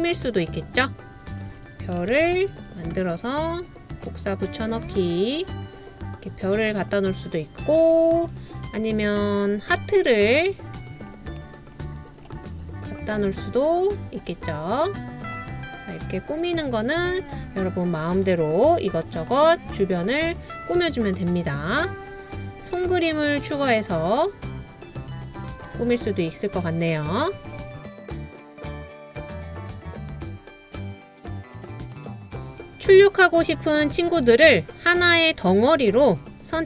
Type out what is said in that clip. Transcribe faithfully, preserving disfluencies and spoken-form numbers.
일 수도 있겠죠? 별을 만들어서 복사 붙여넣기, 이렇게 별을 갖다 놓을 수도 있고, 아니면 하트를 갖다 놓을 수도 있겠죠. 자, 이렇게 꾸미는 거는 여러분 마음대로 이것저것 주변을 꾸며주면 됩니다. 손그림을 추가해서 꾸밀 수도 있을 것 같네요. 출력하고 싶은 친구들을 하나의 덩어리로